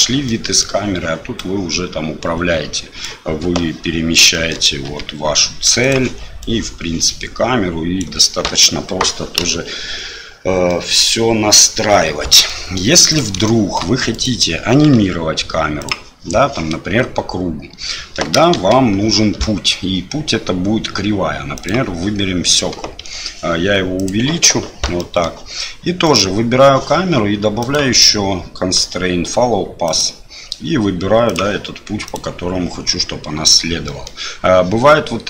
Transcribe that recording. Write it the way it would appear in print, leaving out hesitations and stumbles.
шли вид из камеры, а тут вы уже там управляете. Вы перемещаете вот вашу цель и в принципе камеру, и достаточно просто тоже все настраивать. Если вдруг вы хотите анимировать камеру, да, там, например, по кругу, тогда вам нужен путь. И путь это будет кривая. Например, выберем секл. Я его увеличу вот так. И тоже выбираю камеру и добавляю еще constraint follow path. И выбираю, да, этот путь, по которому хочу, чтобы она следовала. Бывают вот